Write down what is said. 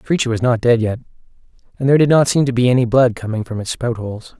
Creature was not dead yet, and there did not seem to be any blood coming from its spout holes.